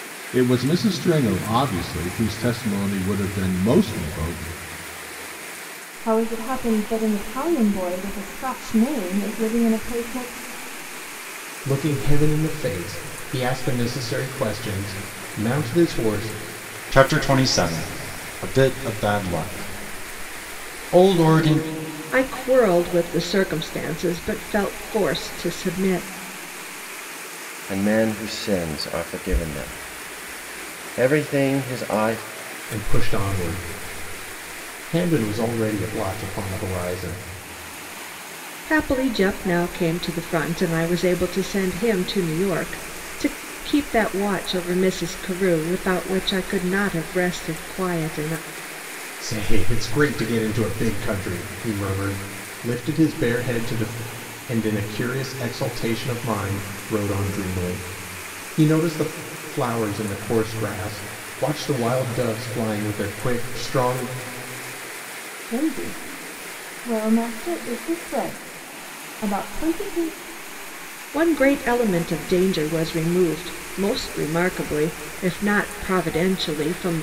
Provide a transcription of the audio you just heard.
It was Mrs. Stringham, obviously, whose testimony would have been most invoked. How has it happened that an Italian boy with a Scotch name is living in a place next? Looking Heaven in the face, he asked the necessary questions, mounted his horse. Chapter 27. A Bit of Bad Luck. Old Oregon. I quarreled with the circumstances, but felt forced to submit. A man whose sins are forgiven them. Everything his eye... And pushed onward. Hamden was already a blotch upon the horizon. Happily, Jeff now came to the front, and I was able to send him to New York to keep that watch over Mrs. Carew, without which I could not have rested quiet enough. Say, it's great to get into a big country, he murmured, lifted his bare head to the... and in a curious exaltation of mind, rode on dreamily. He noticed the flowers in the coarse grass, watched the wild doves flying with their quick, strong... Lindsay. Well, Master, is this right? About 20 feet. One great element of danger was removed, most remarkably, if not providentially, from